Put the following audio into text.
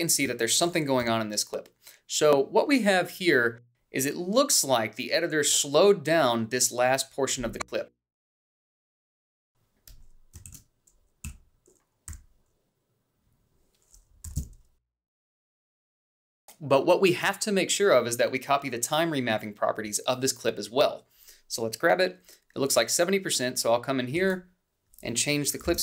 and see that there's something going on in this clip. So what we have here is it looks like the editor slowed down this last portion of the clip. But what we have to make sure of is that we copy the time remapping properties of this clip as well. So let's grab it. It looks like 70%, so I'll come in here and change the clip